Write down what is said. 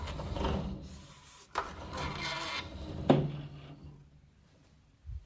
(no speech)